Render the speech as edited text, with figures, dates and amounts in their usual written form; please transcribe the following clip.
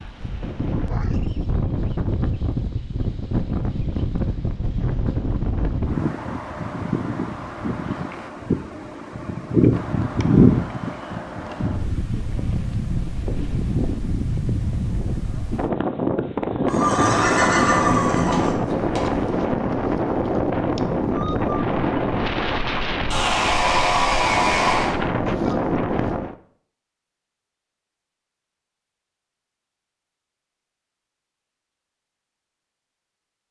(no speech)